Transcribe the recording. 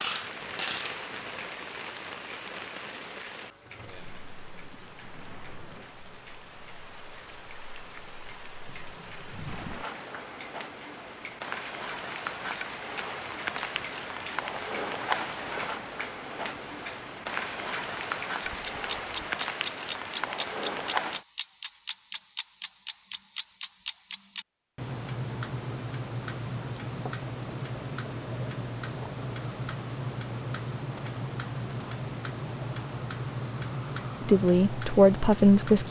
Yeah. Towards Puffin's whiskey